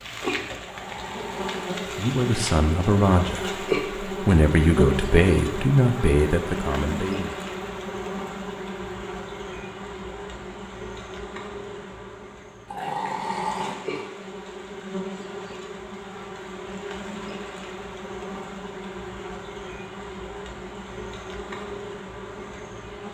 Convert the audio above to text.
You are the son of a Raja. Whenever you go to bathe, do not bathe at the common bathing.